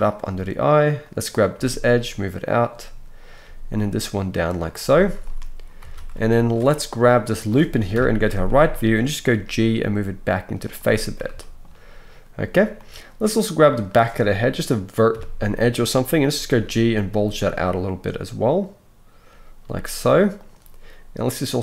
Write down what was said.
up under the eye. Let's grab this edge, move it out, and then this one down like so. And then let's grab this loop in here and go to our right view and just go G and move it back into the face a bit. Okay, let's also grab the back of the head, just invert an edge or something, and let's just go G and bulge that out a little bit as well, like so. And let's just also